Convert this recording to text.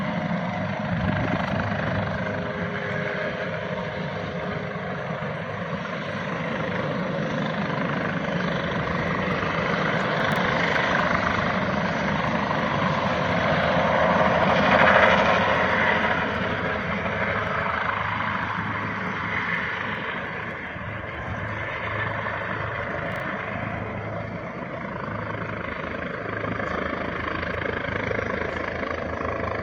(no speech)